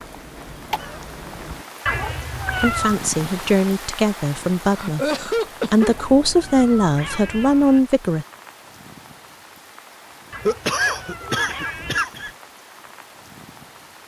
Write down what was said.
and Fancy had journeyed together from Budmouth, and the course of their love had run on vigorous.